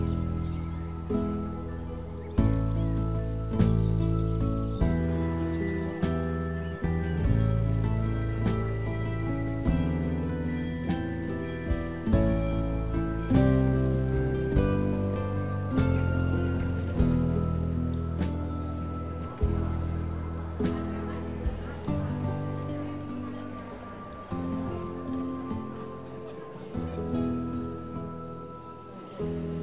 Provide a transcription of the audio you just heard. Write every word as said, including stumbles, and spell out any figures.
(no speech)